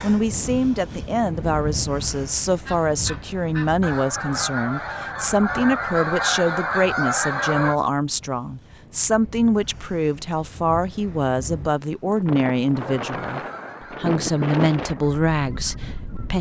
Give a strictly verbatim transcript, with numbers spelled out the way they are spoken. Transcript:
When we seemed at the end of our resources so far as securing money was concerned, something occurred which showed the greatness of General Armstrong, something which proved how far he was above the ordinary individual. Hung some lamentable rags,